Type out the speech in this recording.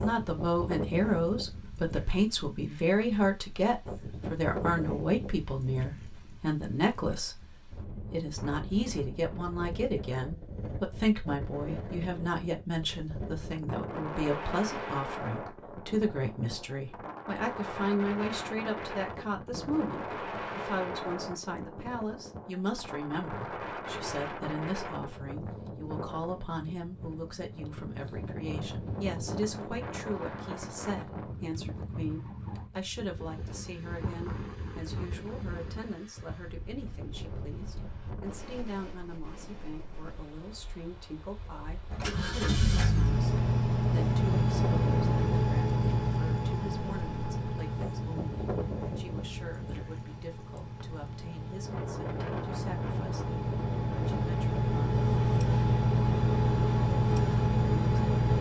"Not the bow and arrows, but the paints will be very hard to get, for there are no white people near. And the necklace! It is not easy to get one like it again. But think, my boy, you have not yet mentioned the thing that will be a pleasant offering to the Great Mystery." "Why, I could find my way straight up to that cot this moment, if I was once inside the palace." "You must remember," she said, "that in this offering you will call upon Him who looks at you from every creation." "Yes, it is quite true what Keezy said," answered the Queen. "I should have liked to see her again." As usual, her attendants let her do anything she pleased, and sitting down on a mossy bank where a little stream tinkled by, she finished her songs. Then 2 weeks arose that the Grand King referred to his ornaments and playthings only. She was sure that it would be difficult to obtain his consent to sacrifice them when she ventured upon the